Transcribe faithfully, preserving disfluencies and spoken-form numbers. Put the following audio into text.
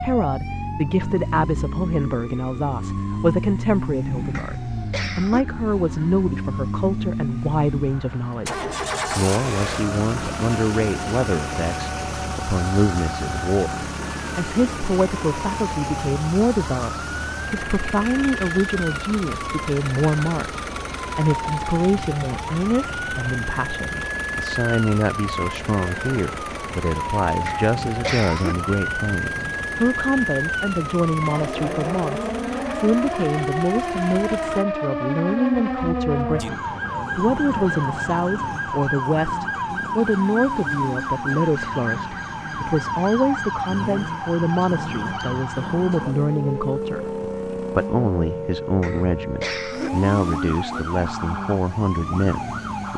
Herod, the gifted abbess of Hohenberg in Alsace, was a contemporary of Hildegard, and like her was noted for her culture and wide range of knowledge. Nor was he one to underrate weather effects upon movements in war. As his poetical faculty became more developed, his profoundly original genius became more marked, and his inspiration more earnest and impassioned. The sign may not be so strong here, but it applies just as it does on the Great Plains. Her convent and adjoining monastery for monks soon became the most noted center of learning and culture in Britain, whether it was in the south, or the west, or the north of Europe that letters flourished. It was always the convent or the monastery that was the home of learning and culture. But only his own regiment, now reduced to less than four hundred men,